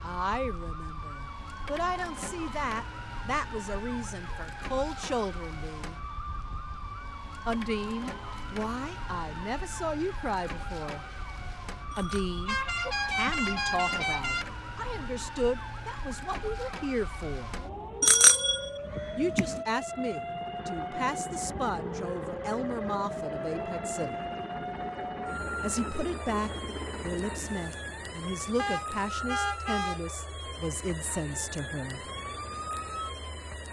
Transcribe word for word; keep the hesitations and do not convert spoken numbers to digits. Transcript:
I remember. But I don't see that. That was a reason for cold shouldering me. Undine, why? I never saw you cry before. Undine, what can we talk about? I understood that was what we were here for. You just asked me to pass the sponge over Elmer Moffat of Apex City. As he put it back, their lips met, and his look of passionate tenderness was incense to her.